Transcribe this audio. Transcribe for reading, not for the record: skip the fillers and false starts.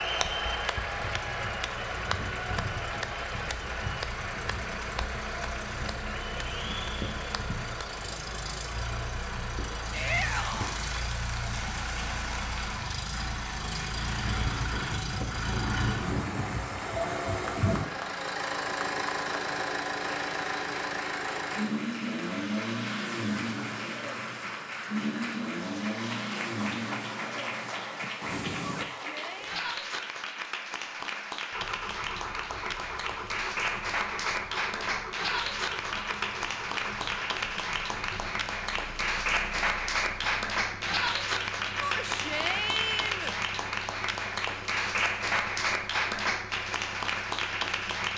Shane!